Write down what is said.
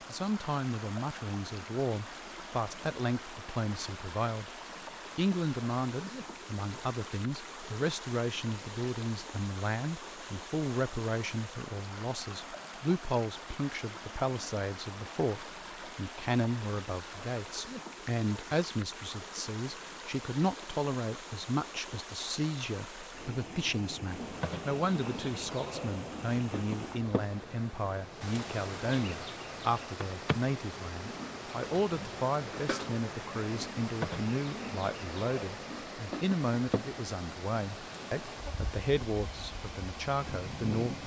For some time there were mutterings of war, but at length diplomacy prevailed. England demanded, among other things, the restoration of the buildings and the land, and full reparation for all losses. Loopholes punctured the palisades of the fort, and cannon were above the gates. And, as mistress of the seas, she could not tolerate as much as the seizure of a fishing smack. No wonder the two Scotsmen named the new inland empire New Caledonia, after their native land. I ordered the 5 best men of the cruise into a canoe lightly loaded, and in a moment it was under way. At the headwaters of the Nechaco, the North